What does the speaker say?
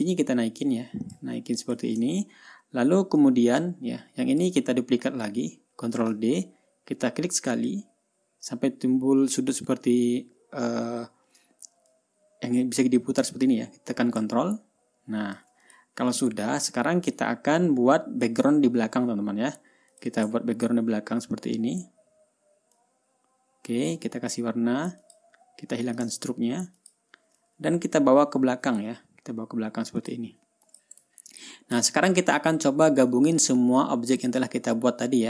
ini kita naikin ya, naikin seperti ini. Lalu kemudian ya, yang ini kita duplikat lagi, Ctrl D, kita klik sekali sampai timbul sudut seperti yang bisa diputar seperti ini ya. Tekan Ctrl. Nah, kalau sudah, sekarang kita akan buat background di belakang teman-teman ya. Kita buat background di belakang seperti ini. Oke, kita kasih warna, kita hilangkan struknya, dan kita bawa ke belakang ya. Kita bawa ke belakang seperti ini. Nah, sekarang kita akan coba gabungin semua objek yang telah kita buat tadi ya.